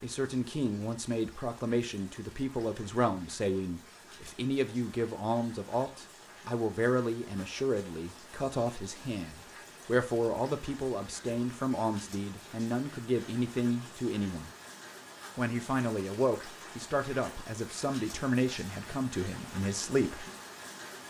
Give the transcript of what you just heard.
A certain king once made proclamation to the people of his realm, saying, "If any of you give alms of aught, I will verily and assuredly cut off his hand." Wherefore all the people abstained from almsdeed, and none could give anything to anyone. When he finally awoke, he started up as if some determination had come to him in his sleep.